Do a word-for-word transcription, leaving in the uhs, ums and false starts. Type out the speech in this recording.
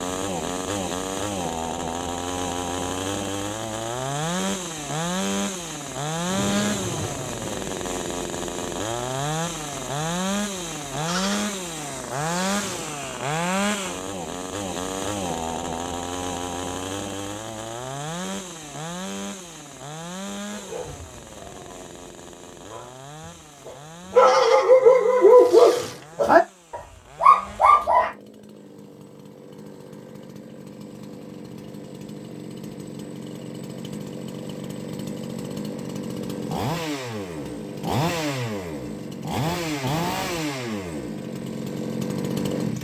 (no speech)